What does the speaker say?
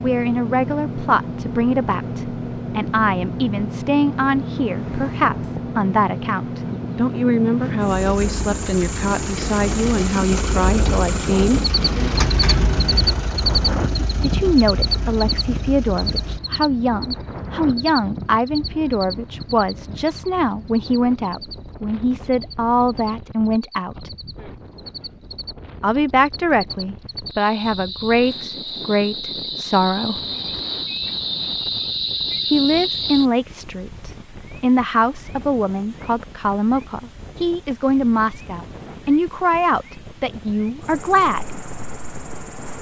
We are in a regular plot to bring it about, and I am even staying on here, perhaps, on that account. Don't you remember how I always slept in your cot beside you and how you cried till I came? Did you notice, Alexei Fyodorovich, how young Ivan Fyodorovich was just now when he went out, when he said all that and went out? I'll be back directly, but I have a great sorrow. He lives in Lake Street, in the house of a woman called Kalamokov. He is going to Moscow, and you cry out that you are glad.